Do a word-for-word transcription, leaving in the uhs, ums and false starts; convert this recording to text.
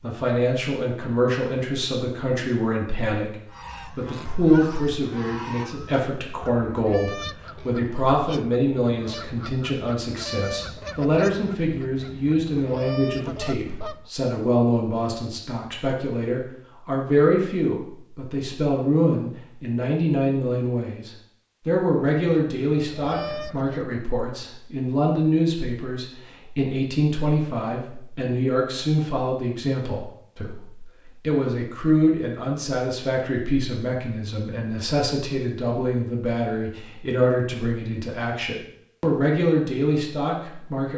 The financial and commercial interests of the country were in panic, but the pool persevered in its effort to corner gold, with a profit of many millions contingent on success. The letters and figures used in the language of the tape, said a well-known Boston stock speculator, are very few, but they spell ruin in ninety-nine million ways. There were regular daily stock market reports in London newspapers in eighteen twenty-five, and New York soon followed the example, too. It was a crude and unsatisfactory piece of mechanism and necessitated doubling of the battery in order to bring it into action. There were regular daily stock market